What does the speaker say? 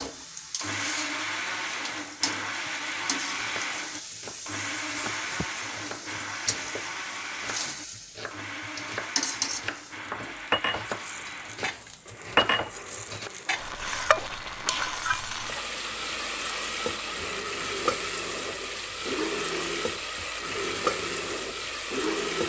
(no speech)